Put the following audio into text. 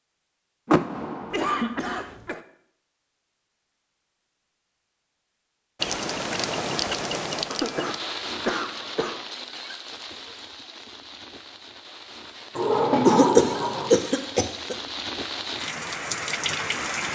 (no speech)